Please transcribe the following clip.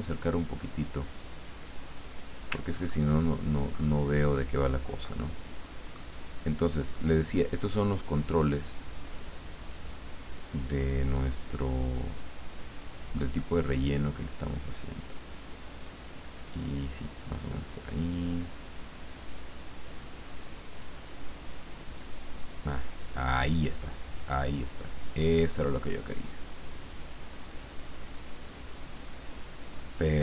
acercar un poquitito, porque es que si no veo de qué va la cosa, ¿no? Entonces, le decía, estos son los controles de del tipo de relleno que le estamos haciendo. Y sí, más o menos por ahí. Ahí estás, ahí estás. Eso era lo que yo quería.